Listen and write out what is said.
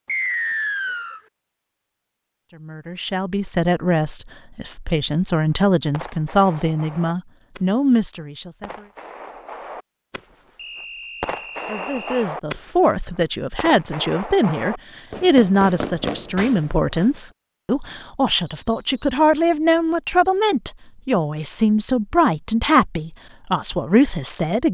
Murder shall be set at rest. If patience or intelligence can solve the enigma, no mystery shall separate. As this is the 4th that you have had since you have been here, it is not of such extreme importance. I should have thought you could hardly have known what trouble meant. You always seemed so bright and happy. That's what Ruth has said.